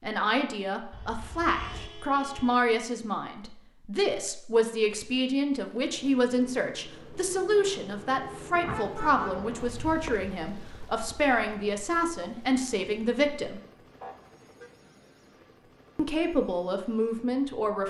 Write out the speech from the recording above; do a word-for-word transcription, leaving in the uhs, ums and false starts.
An idea, a flash, crossed Marius's mind. This was the expedient of which he was in search, the solution of that frightful problem which was torturing him, of sparing the assassin and saving the victim. Incapable of movement or